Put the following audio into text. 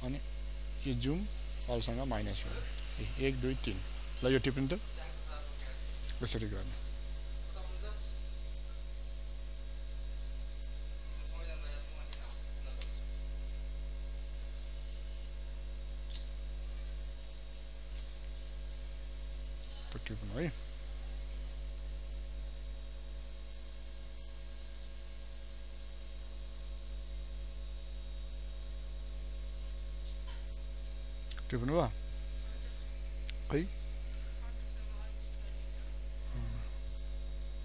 अनि यो जुम अलसँग माइनस हो 1 2 3 ल यो टिप्नु त कसरी गर्ने त टिप्नु है टिप्नु भयो है